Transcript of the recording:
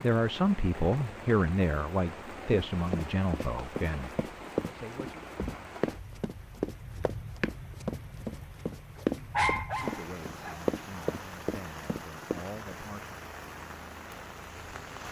There are some people, here and there, like this among the gentlefolk, and say what you...